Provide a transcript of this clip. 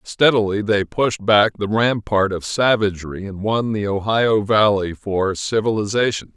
Steadily, they pushed back the rampart of savagery and won the Ohio Valley for civilization.